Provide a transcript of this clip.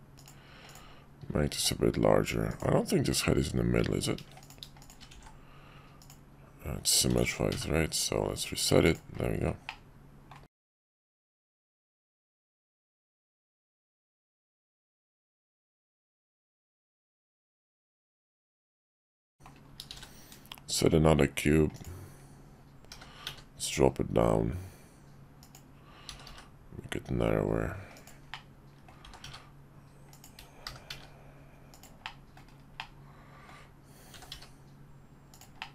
Make this a bit larger. I don't think this head is in the middle, is it? It's symmetricalized, right? So let's reset it. There we go. Set another cube. Let's drop it down. Make it narrower.